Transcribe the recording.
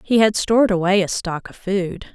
He had stored away a stock of food.